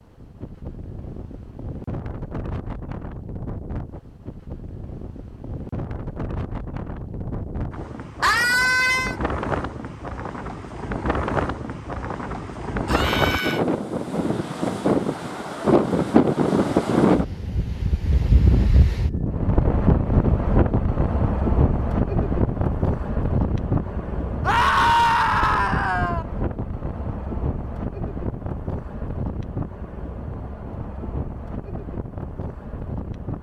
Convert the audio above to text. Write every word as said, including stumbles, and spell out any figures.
(no speech)